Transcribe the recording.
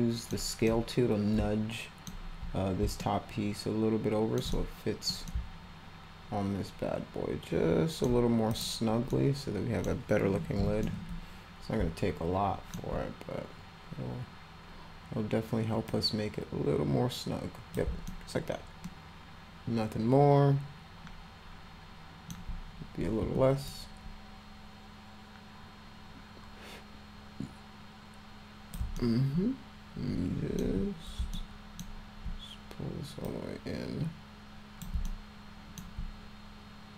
Use the scale tool to nudge this top piece a little bit over so it fits on this bad boy just a little more snugly so that we have a better looking lid. It's not going to take a lot for it, but it'll definitely help us make it a little more snug. Yep, just like that. Nothing more. Be a little less. Just pull this all the way in.